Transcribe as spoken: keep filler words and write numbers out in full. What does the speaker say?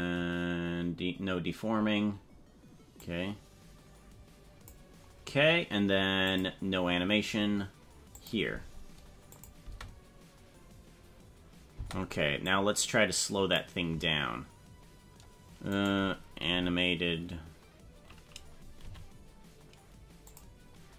And de no deforming. Okay. Okay, and then no animation here. Okay, now let's try to slow that thing down. Uh, animated.